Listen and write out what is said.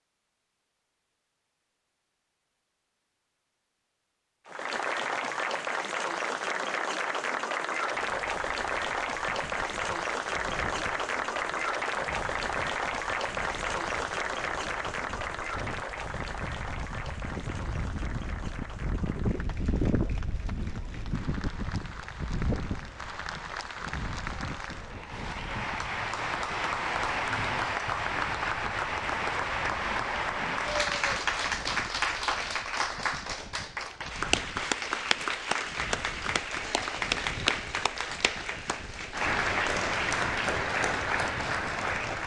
(no speech)